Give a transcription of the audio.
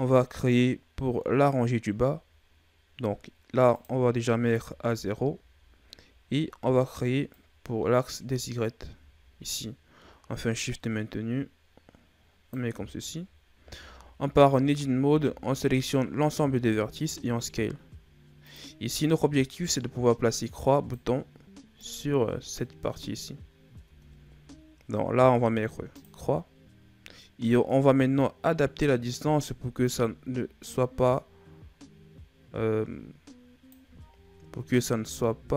on va créer pour la rangée du bas. Donc là, on va déjà mettre à 0. Et on va créer pour l'axe des Y. Ici, on fait un shift maintenu. On met comme ceci. On part en Edit Mode, on sélectionne l'ensemble des vertices et on scale. Ici, notre objectif, c'est de pouvoir placer croix, bouton sur cette partie ici. Donc là, on va mettre croix. Et on va maintenant adapter la distance pour que ça ne soit pas